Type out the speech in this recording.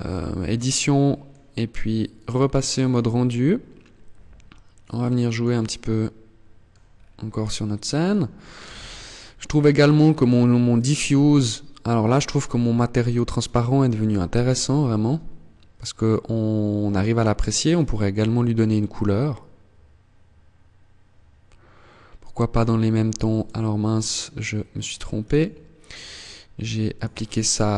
édition et puis repasser au mode rendu. On va venir jouer un petit peu encore sur notre scène. Je trouve également que mon diffuse, alors là je trouve que mon matériau transparent est devenu intéressant vraiment, parce que on arrive à l'apprécier. On pourrait également lui donner une couleur. Pourquoi pas dans les mêmes tons? Alors mince, je me suis trompé. J'ai appliqué ça